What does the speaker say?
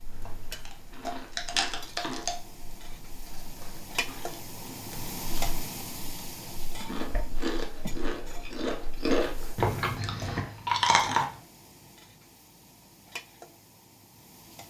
(no speech)